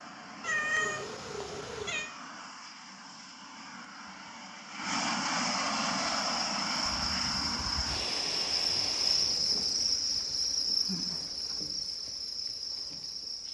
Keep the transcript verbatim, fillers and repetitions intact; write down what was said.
(no speech)